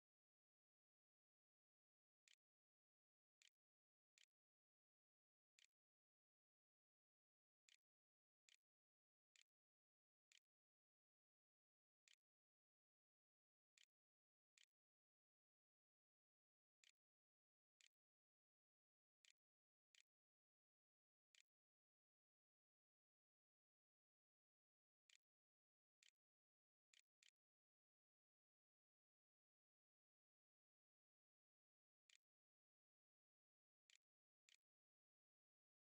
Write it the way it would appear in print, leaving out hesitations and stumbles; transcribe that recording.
(no speech)